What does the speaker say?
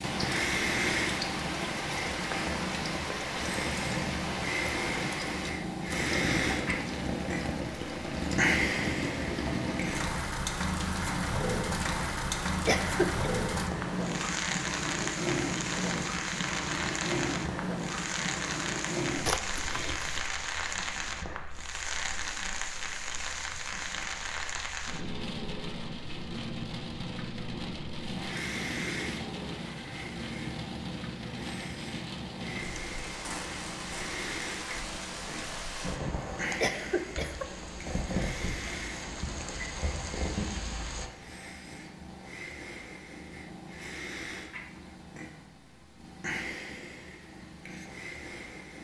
(no speech)